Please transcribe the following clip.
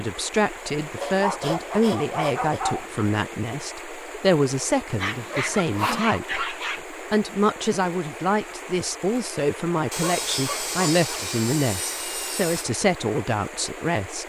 abstracted the first and only egg I took from that nest, there was a second of the same type. And much as I would have liked this also for my collection, I left it in the nest, so as to set all doubts at rest.